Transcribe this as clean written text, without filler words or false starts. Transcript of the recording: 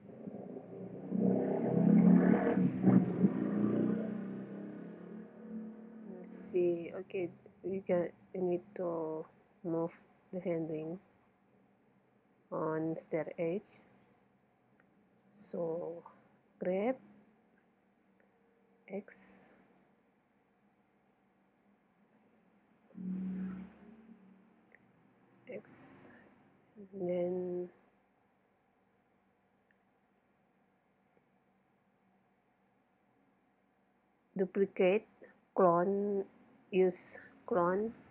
Let's see. Okay, we need to move the handling on stair edge. So grab X, and then duplicate, clone, use clone